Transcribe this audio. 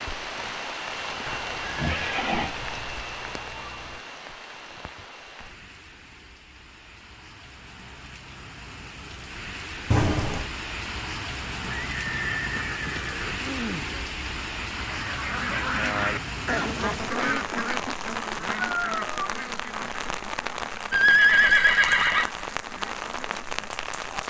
(no speech)